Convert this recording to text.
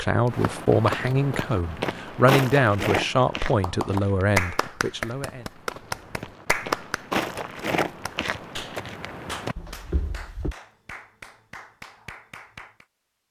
cloud will form a hanging cone, running down to a sharp point at the lower end, which lower end...